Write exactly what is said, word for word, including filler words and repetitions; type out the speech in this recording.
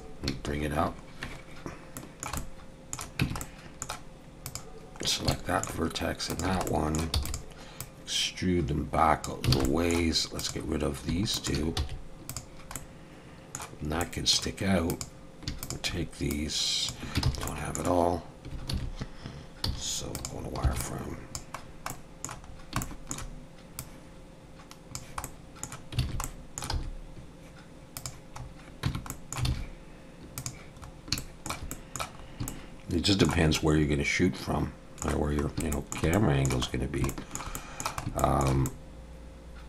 Bring it out. Select that vertex and that one. Extrude them back a little ways. Let's get rid of these two. And that can stick out. We'll take these. Don't have it all. So go to wireframe. It just depends where you're going to shoot from, or where your you know camera angle is going to be. Um,